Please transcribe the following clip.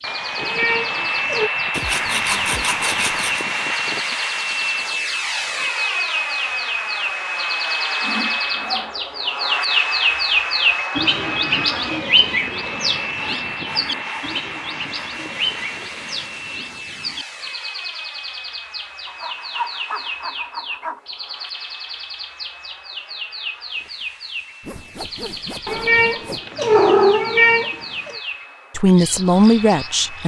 Between this lonely wretch